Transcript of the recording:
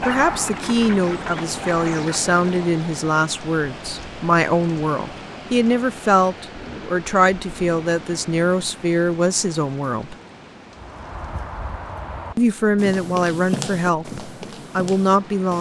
Perhaps the keynote of his failure was sounded in his last words, "my own world." He had never felt or tried to feel that this narrow sphere was his own world. Leave you for a minute while I run for help. I will not be long.